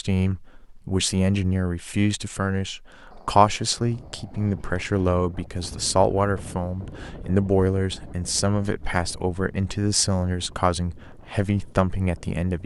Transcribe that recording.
steam, which the engineer refused to furnish, cautiously keeping the pressure low because the salt water foamed in the boilers and some of it passed over into the cylinders, causing heavy thumping at the end of